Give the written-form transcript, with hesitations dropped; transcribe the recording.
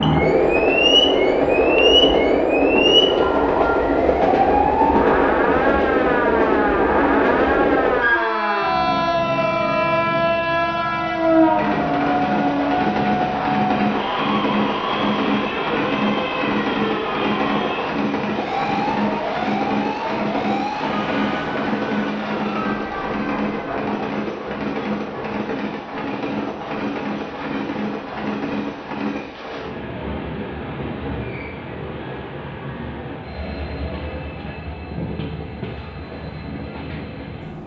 (no speech)